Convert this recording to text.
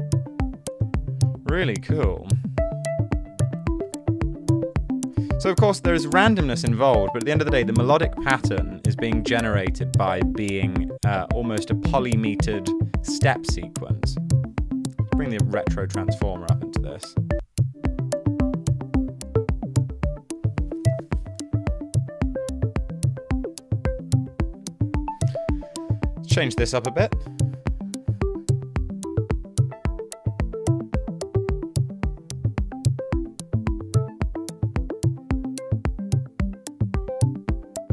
Really cool. So of course there is randomness involved, but at the end of the day the melodic pattern is being generated by being almost a polymetered step sequence. Bring the retro transformer up into this. Let's change this up a bit.